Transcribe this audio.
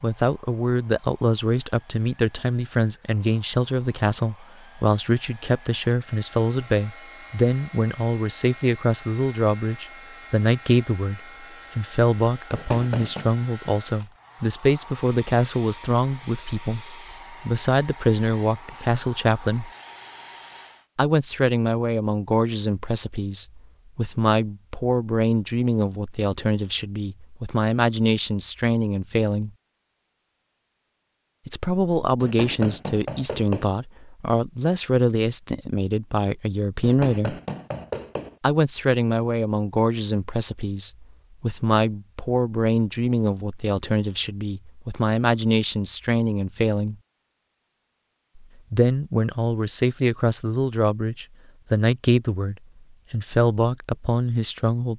Without a word the outlaws raced up to meet their timely friends and gained shelter of the castle, whilst Richard kept the sheriff and his fellows at bay. Then, when all were safely across the little drawbridge, the knight gave the word, and fell back upon his stronghold also. The space before the castle was thronged with people. Beside the prisoner walked the castle chaplain. I went threading my way among gorges and precipices, with my poor brain dreaming of what the alternative should be, with my imagination straining and failing. Its probable obligations to Eastern thought are less readily estimated by a European writer. I went threading my way among gorges and precipices, with my poor brain dreaming of what the alternative should be, with my imagination straining and failing. Then, when all were safely across the little drawbridge, the knight gave the word, and fell back upon his stronghold